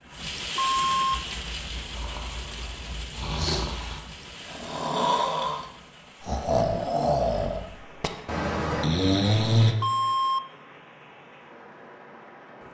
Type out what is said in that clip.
(no speech)